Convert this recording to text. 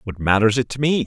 What matters it to me?